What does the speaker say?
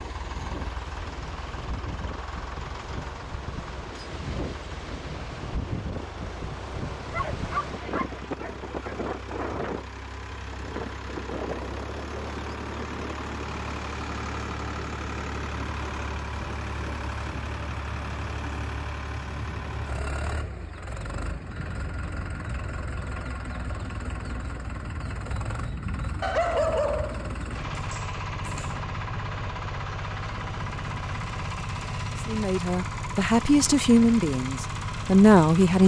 He made her the happiest of human beings, and now he had